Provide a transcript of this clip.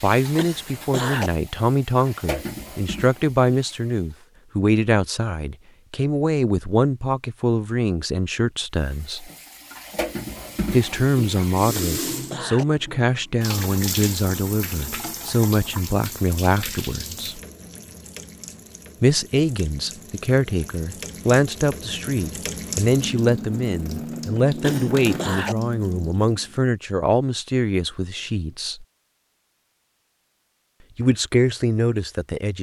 5 minutes before midnight, Tommy Tonker, instructed by Mr. Newth, who waited outside, came away with 1 pocket full of rings and shirt studs. His terms are moderate, so much cash down when the goods are delivered, so much in blackmail afterwards. Miss Agins, the caretaker, glanced up the street, and then she let them in, and left them to wait in the drawing room amongst furniture all mysterious with sheets. You would scarcely notice that the edges